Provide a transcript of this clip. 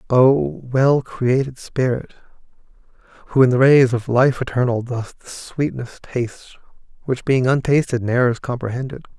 O well-created spirit, who in the rays of life eternal doth the sweetness taste, which being untasted ne'er is comprehended,